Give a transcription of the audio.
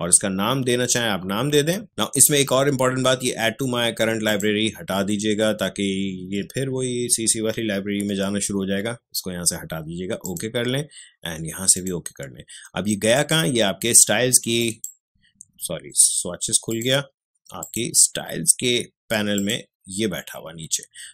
और इसका नाम देना चाहें आप नाम दे दें। नाउ इसमें एक और इम्पॉर्टेंट बात, ये add to my current library हटा दीजिएगा ताकि ये फिर वही सीसी वाली लाइब्रेरी में जाना शुरू हो जाएगा। इसको यहाँ से हटा दीजिएगा, ओके कर लें एंड यहाँ से भी ओके कर लें। अब ये गया कहाँ, ये आपके स्टाइल्स की स्वॉचेस खुल गया, आपकी स्टाइल्स के पैनल में ये बैठा हुआ नीचे।